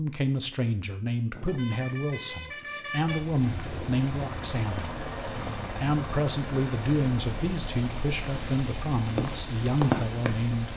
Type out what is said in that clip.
came a stranger named Pudd'nhead Wilson, and a woman named Roxanna. And presently the doings of these two pushed up into prominence a young fellow named